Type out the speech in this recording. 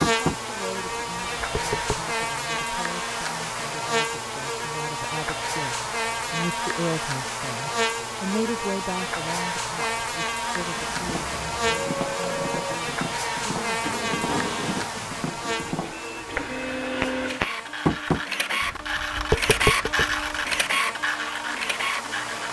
The air tastes there, and made his way back along the path which skirted the trees.